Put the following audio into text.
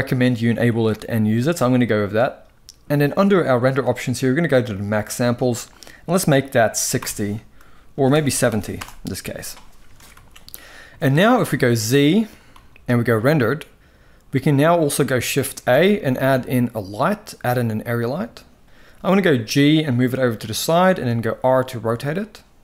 recommend you enable it and use it. So I'm going to go with that. And then under our render options here, we're going to go to the max samples. And let's make that 60 or maybe 70 in this case. And now if we go Z and we go rendered, we can now also go Shift A and add in a light, add in an area light. I'm going to go G and move it over to the side and then go R to rotate it.